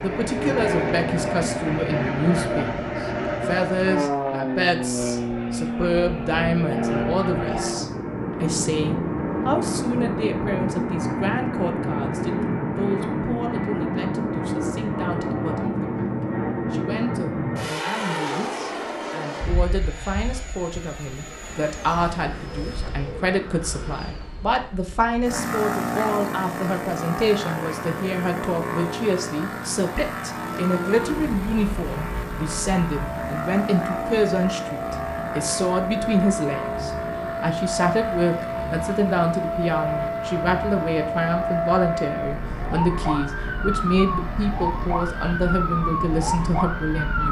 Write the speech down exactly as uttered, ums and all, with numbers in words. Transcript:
The particulars of Becky's costume were in the newspapers. Feathers, pipets, superb diamonds, and all the rest. I say, how soon at the appearance of these grand court cards did those poor little neglected douches sink down to the bottom of the map? She went to Landry's and ordered the finest portrait of him that art had produced and credit could supply. But the finest sport of all after her presentation was to hear her talk virtuously. Sir Pitt, in a glittering uniform, descended and went into Curzon Street, his sword between his legs. As she sat at work and sitting down to the piano, she rattled away a triumphant voluntary on the keys, which made the people pause under her window to listen to her brilliant music.